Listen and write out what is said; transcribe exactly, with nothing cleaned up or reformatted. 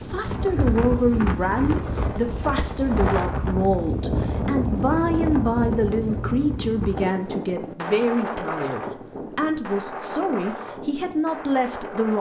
faster the Wolverine ran, the faster the rock rolled, and by and by the little creature began to get very tired, and was sorry he had not left the rock